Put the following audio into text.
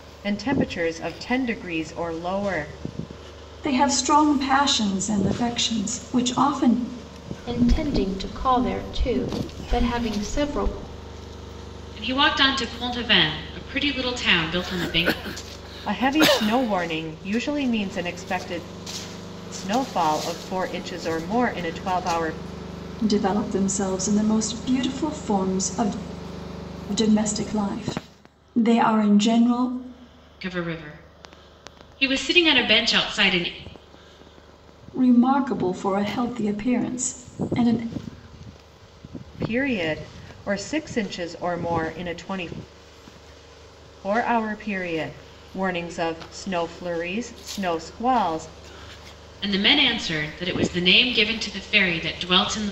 and temperatures of 10 degrees or lower. They have strong passions and affections, which often, intending to call there too, but having several. And he walked on to Pont-Aven, a pretty little town built on the bank. A heavy snow warning usually means an expected snowfall of 4 inches or more in a 12-hour. Develop themselves in the most beautiful forms of domestic life. They are in general of a river. He was sitting on a bench outside and remarkable for a healthy appearance and an period or 6 inches or more in a 24-hour period. Warnings of snow flurries, snow squalls. And the men answered that it was the name given to the fairy that dwelt in the